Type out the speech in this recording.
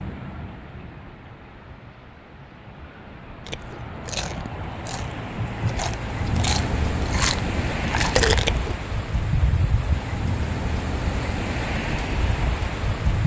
(no speech)